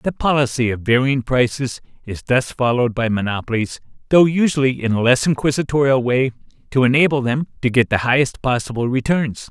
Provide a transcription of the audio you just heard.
The policy of varying prices is thus followed by monopolies, though usually in a less inquisitorial way, to enable them to get the highest possible returns.